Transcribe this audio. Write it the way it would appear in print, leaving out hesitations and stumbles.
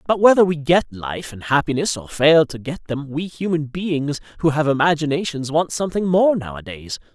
But whether we get life and happiness or fail to get them, we human beings who have imaginations want something more nowadays.